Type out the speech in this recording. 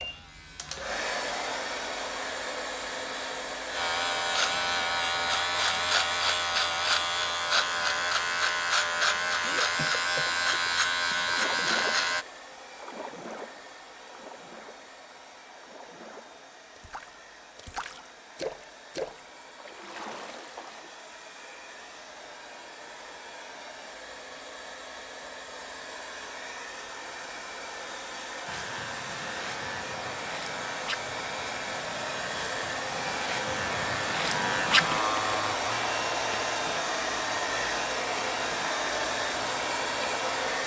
(no speech)